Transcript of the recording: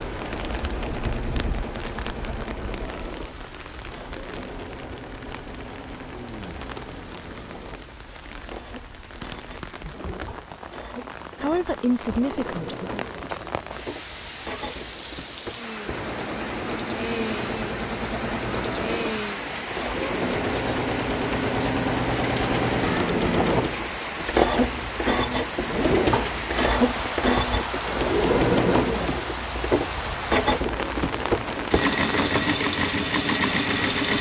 However insignificant,